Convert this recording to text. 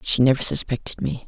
She never suspected me.